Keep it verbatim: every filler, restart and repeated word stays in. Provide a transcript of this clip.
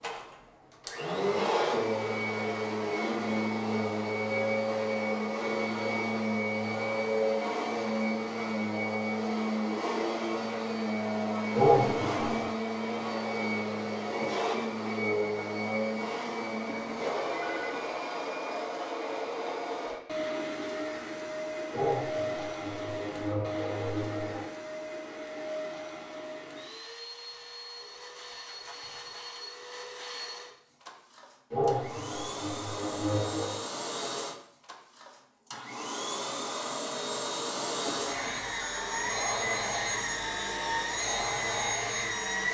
(no speech)